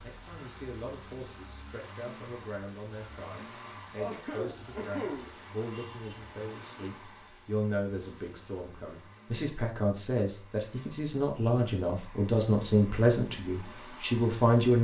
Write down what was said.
Next time you see a lot of horses stretched out on the ground on their side, heads close to the ground, all looking as if they were asleep, you'll know there's a big storm coming. Mrs. Packard says that if it is not large enough or does not seem pleasant to you, she will find you